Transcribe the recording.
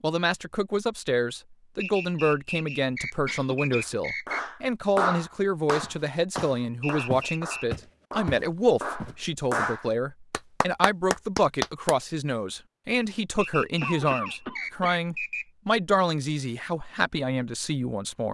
While the master cook was upstairs, the golden bird came again to perch on the windowsill, and called in his clear voice to the head scullion who was watching the spit. "I met a wolf," she told the bricklayer, "and I broke the bucket across his nose." And he took her in his arms, crying, "My darling Zizi, how happy I am to see you once more."